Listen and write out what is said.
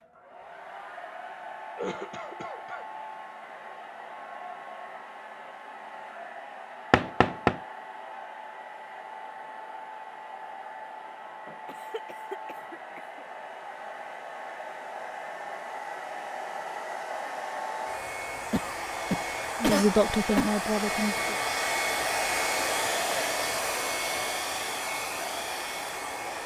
Does the doctor think my brother can...